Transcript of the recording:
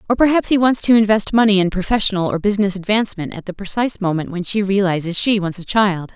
Or perhaps he wants to invest money in professional or business advancement at the precise moment when she realizes she wants a child.